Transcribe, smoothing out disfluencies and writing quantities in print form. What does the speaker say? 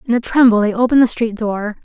In a tremble, they opened the street door.